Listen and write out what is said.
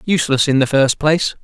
useless in the first place.